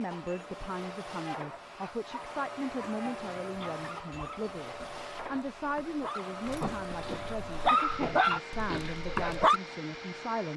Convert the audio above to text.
remembered the pangs of hunger, of which excitement had momentarily rendered him oblivious, and deciding that there was no time like the present, took his head from the stand and began to consume it in silence.